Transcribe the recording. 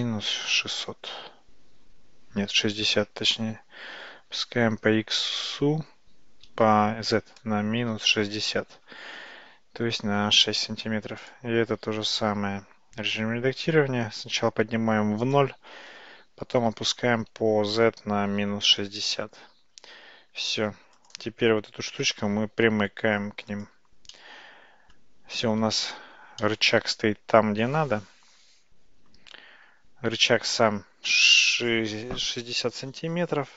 минус 600. Нет, 60 точнее. Пускаем по x, по z на минус 60. То есть на 6 сантиметров. И это то же самое. Режим редактирования. Сначала поднимаем в 0. Потом опускаем по z на минус 60. Все. Теперь вот эту штучку мы примыкаем к ним. Все, у нас рычаг стоит там, где надо. Рычаг сам 60 сантиметров.